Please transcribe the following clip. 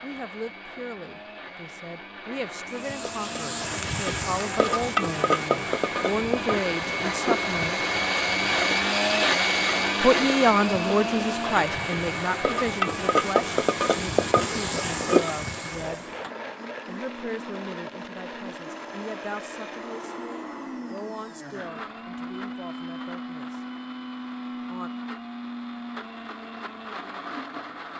"We have lived purely," they said. "We have striven and conquered." They were followed by old men and women, worn with rage and suffering. "Put ye on the Lord Jesus Christ, and make not provision for the flesh in the concupiscence thereof," he read. And her prayers were admitted into Thy presence, and yet Thou sufferedst me to go on still, and to be involved in that darkness.